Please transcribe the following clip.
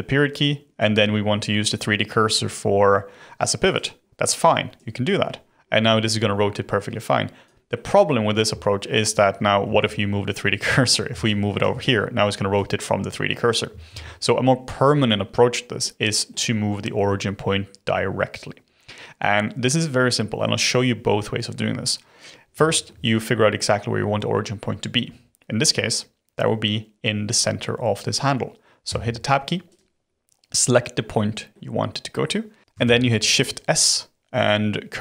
the period key, and then we want to use the 3D cursor as a pivot. That's fine. You can do that. And now this is going to rotate perfectly fine. The problem with this approach is that now what if you move the 3D cursor? If we move it over here, now it's going to rotate from the 3D cursor. So a more permanent approach to this is to move the origin point directly. And this is very simple, and I'll show you both ways of doing this. First, you figure out exactly where you want the origin point to be. In this case, that will be in the center of this handle. So hit the tab key, select the point you want it to go to, and then you hit Shift S and